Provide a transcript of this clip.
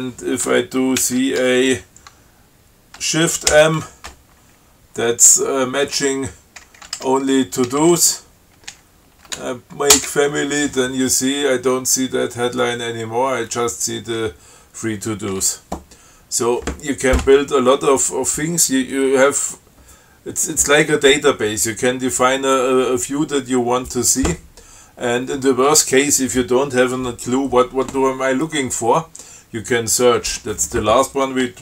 And if I do CA Shift M, that's matching only to-dos. Make family, then you see I don't see that headline anymore, I just see the 3 to-dos. So you can build a lot of things. You have, it's like a database. You can define a view that you want to see, and in the worst case, if you don't have a clue what am I looking for, you can search. That's the last one we